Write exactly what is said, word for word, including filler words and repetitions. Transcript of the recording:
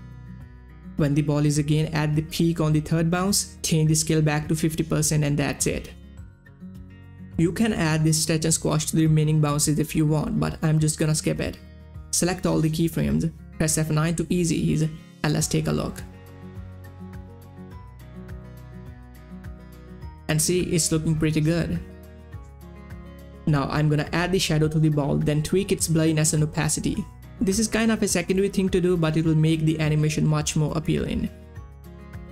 When the ball is again at the peak on the third bounce, change the scale back to fifty percent and that's it. You can add this stretch and squash to the remaining bounces if you want, but I'm just gonna skip it. Select all the keyframes, press F nine to easy ease, and let's take a look. And see, it's looking pretty good. Now I'm gonna add the shadow to the ball, then tweak its blurriness and opacity. This is kind of a secondary thing to do, but it will make the animation much more appealing.